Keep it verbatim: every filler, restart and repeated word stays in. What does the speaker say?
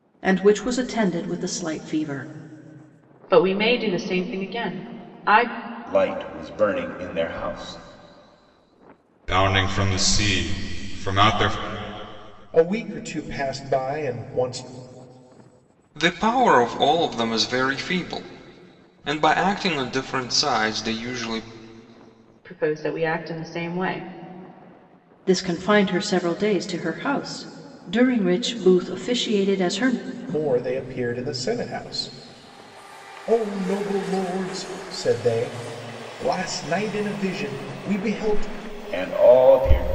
and which was attended with a slight fever. But we may do the same thing again. I... Light was burning in their house. Bounding from the sea, from out their... A week or two passed by, and once... The power of all of them is very feeble, and by acting on different sides they usually... propose that we act in the same way. This confined her several days to her house, during which Booth officiated as her... More they appeared in the Senate House. "O noble lords," said they, "last night in a vision we beheld..." And all appeared